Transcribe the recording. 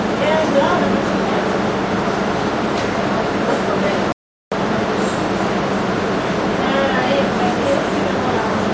(no speech)